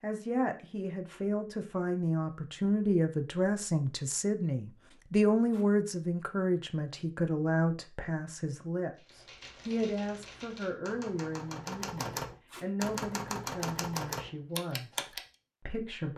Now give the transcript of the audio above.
As yet, he had failed to find the opportunity of addressing to Sydney the only words of encouragement he could allow to pass his lips. He had asked for her earlier in the evening, and nobody could tell him where she was. Picture